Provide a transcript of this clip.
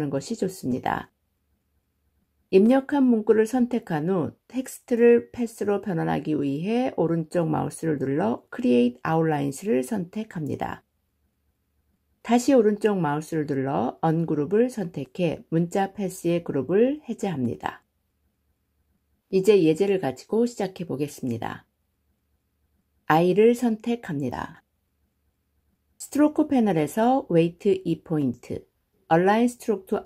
것이 좋습니다. 입력한 문구를 선택한 후 텍스트를 패스로 변환하기 위해 오른쪽 마우스를 눌러 Create Outlines를 선택합니다. 다시 오른쪽 마우스를 눌러 언그룹을 선택해 문자 패스의 그룹을 해제합니다. 이제 예제를 가지고 시작해 보겠습니다. I를 선택합니다. 스트로크 패널에서 Weight 2포인트, Align Stroke to